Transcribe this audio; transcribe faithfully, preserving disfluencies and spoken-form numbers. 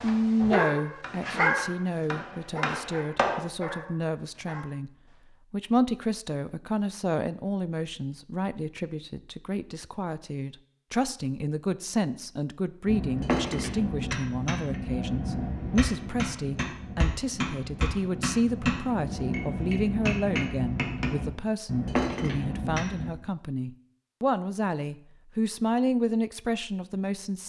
No, Excellency, no, returned the steward, with a sort of nervous trembling, which Monte Cristo, a connoisseur in all emotions, rightly attributed to great disquietude. Trusting in the good sense and good breeding which distinguished him on other occasions, Missus Presty anticipated that he would see the propriety of leaving her alone again with the person whom he had found in her company. One was Ali, who, smiling with an expression of the most sincere